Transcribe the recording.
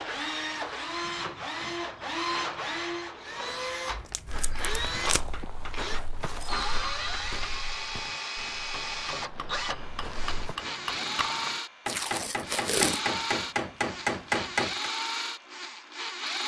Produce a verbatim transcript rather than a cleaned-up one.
(no speech)